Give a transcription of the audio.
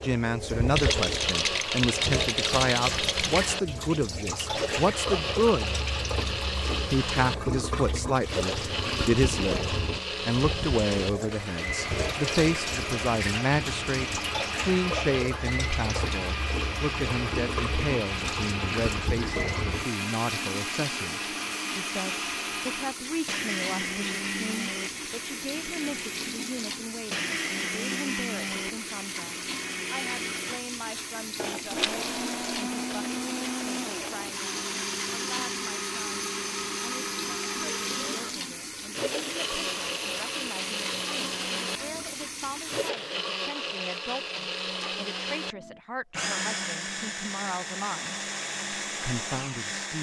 Jim answered another question and was tempted to cry out, "What's the good of this? What's the good?" He tapped with his foot slightly, bit his lip, and looked away over the heads. The face of the presiding magistrate, clean-shaved and impassible, looked at him deadly pale between the red faces of the two nautical assessors. He said, "It hath reached me, O auspicious king, that you gave her message to the eunuch in waiting, and bade him bear it to King Hamza. I have slain my son Hamza, and his bucket to the king, crying, 'Alas, my son!' And his heart opened it, and gave him the picture to recognize him as king, and swear that his father's wife was essentially an adulteress, and a traitress at heart to her husband, King Kamar al-Zaman." Confounded Steve